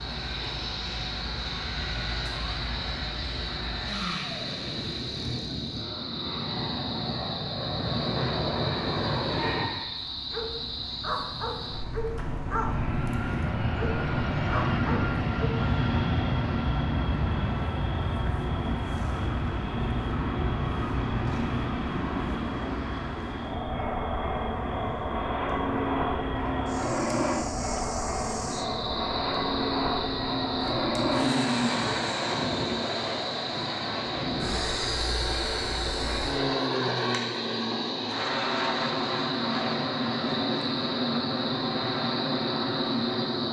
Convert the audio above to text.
(no speech)